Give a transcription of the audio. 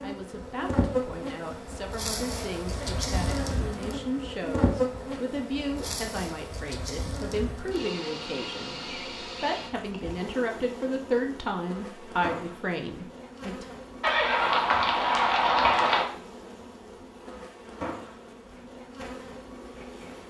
I was about to point out several other things which that explanation shows, with a view, as I might phrase it, of improving the occasion. But having been interrupted for the third time, I refrain.